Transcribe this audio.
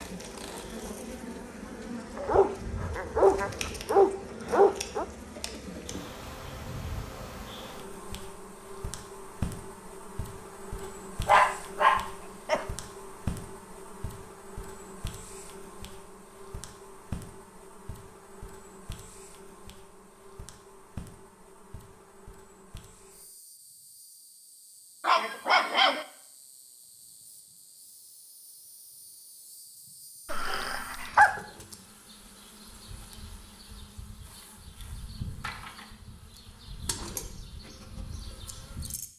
(no speech)